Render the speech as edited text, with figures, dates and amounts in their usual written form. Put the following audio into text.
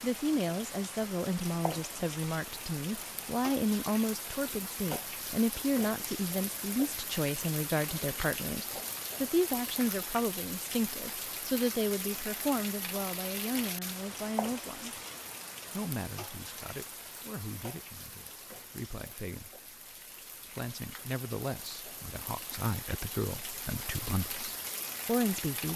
The females, as several entomologists have remarked to me, lie in an almost torpid state, and appear not to evince the least choice in regard to their partners. But these actions are probably instinctive, so that they would be performed as well by a young animal as by an old one. No matter who's got it, or who did it, replied Fagin, glancing nevertheless with a hawk's eye at the girl and the two bundles. Foreign species